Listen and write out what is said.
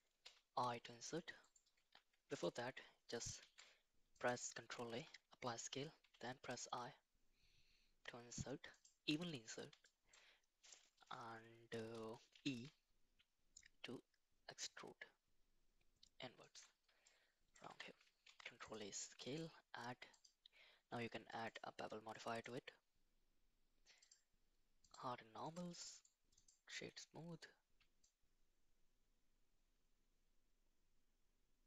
to insert. Before that, just press Ctrl A, apply scale, then press I to insert, evenly insert, and E to extrude inwards around here. Ctrl A, scale, add. Now you can add a bevel modifier to it. Harden normals, shade smooth.